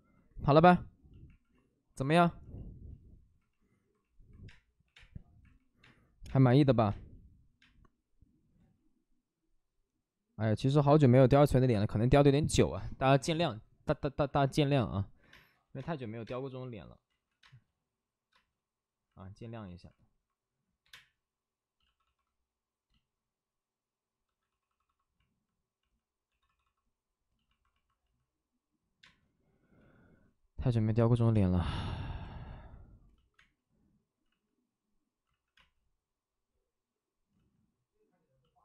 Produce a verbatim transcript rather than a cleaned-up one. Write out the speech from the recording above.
好了吧？怎么样？还满意的吧？哎呀，其实好久没有雕二次元的脸了，可能雕的有点久啊，大家见谅，大大大大家见谅啊，因为太久没有雕过这种脸了，啊，见谅一下。太久没雕过这种脸了。